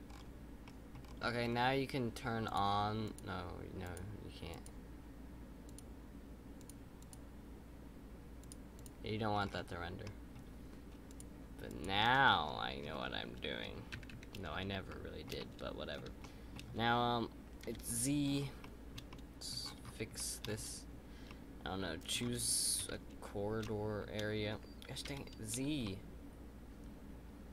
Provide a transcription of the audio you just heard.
Okay, now you can turn on. No, you can't. You don't want that to render. But now I know what I'm doing. No, I never really did, but whatever. Now, it's Z. Let's fix this. I don't know, choose a corridor area. Gosh dang it, Z.